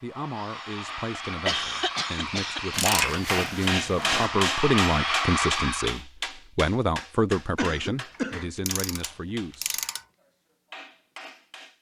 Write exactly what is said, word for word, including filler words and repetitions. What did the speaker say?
The amar is placed in a vessel and mixed with water until it gains a proper pudding-like consistency, when, without further preparation, it is in readiness for use.